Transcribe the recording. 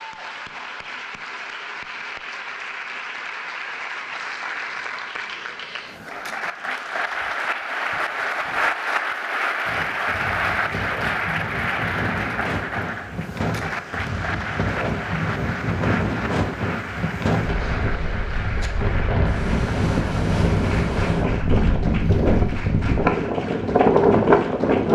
(no speech)